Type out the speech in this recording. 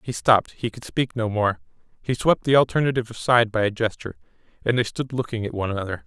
He stopped. He could speak no more. He swept the alternative aside by a gesture, and they stood looking at one another.